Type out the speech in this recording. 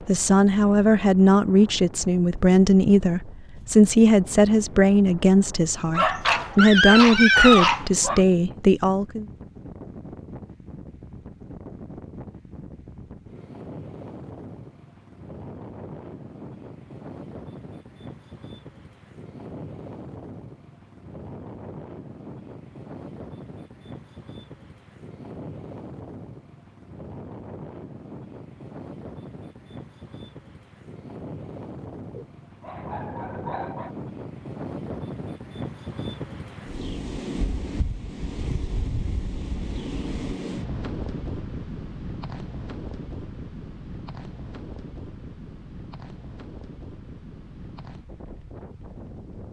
The sun, however, had not reached its noon with Brandon either, since he had set his brain against his heart, and had done what he could to stay the